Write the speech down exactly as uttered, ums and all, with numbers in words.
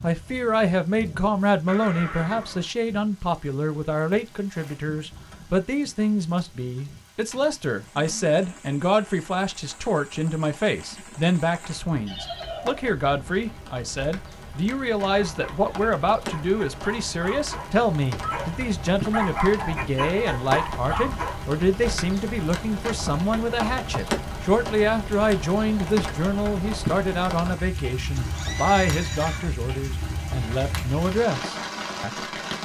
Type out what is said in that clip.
I fear I have made Comrade Maloney perhaps a shade unpopular with our late contributors, but these things must be. It's Lester, I said, and Godfrey flashed his torch into my face, then back to Swain's. Look here, Godfrey, I said. Do you realize that what we're about to do is pretty serious? Tell me, did these gentlemen appear to be gay and light-hearted, or did they seem to be looking for someone with a hatchet? Shortly after I joined this journal, he started out on a vacation by his doctor's orders and left no address.